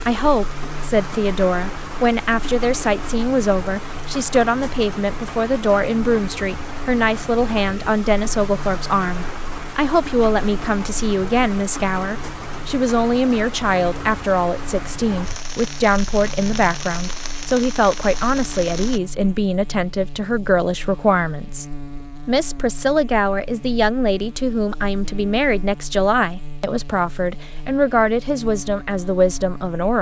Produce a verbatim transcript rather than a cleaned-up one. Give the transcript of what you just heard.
"I hope," said Theodora, when, after their sightseeing was over, she stood on the pavement before the door in Broome Street, her nice little hand on Denis Oglethorpe's arm. "I hope you will let me come to see you again, Miss Gower." She was only a mere child, after all, at sixteen, with Downport in the background, so he felt quite honestly at ease in being attentive to her girlish requirements. "Miss Priscilla Gower is the young lady to whom I am to be married next July," it was proffered, and regarded his wisdom as the wisdom of an oracle.